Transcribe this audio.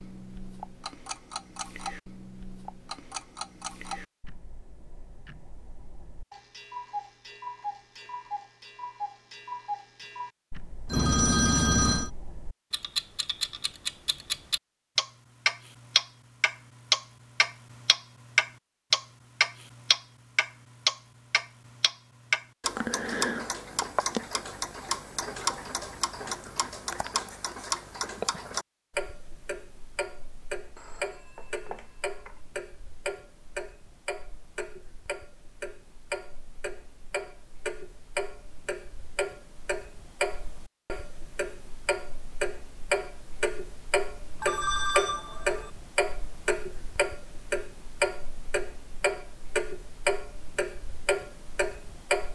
(no speech)